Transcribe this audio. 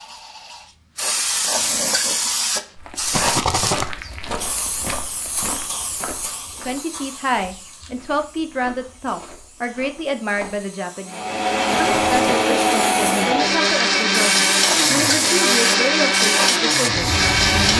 20 feet high and 12 feet round at the top, are greatly admired by the Japanese.